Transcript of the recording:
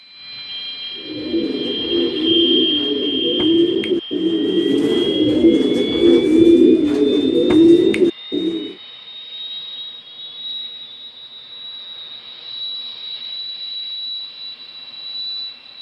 (no speech)